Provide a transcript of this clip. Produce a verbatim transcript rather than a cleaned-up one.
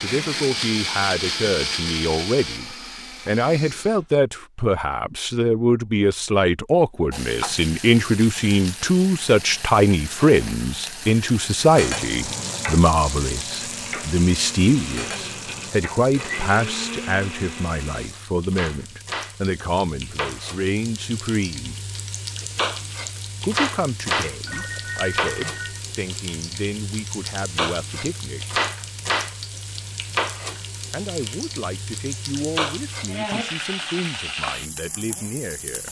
The difficulty had occurred to me already, and I had felt that perhaps there would be a slight awkwardness in introducing two such tiny friends into society. The marvelous, the mysterious, had quite passed out of my life for the moment, and the commonplace reigned supreme. "Could you come today?" I said, thinking then we could have you at the picnic. "And I would like to take you all with me to see some friends of mine that live near here."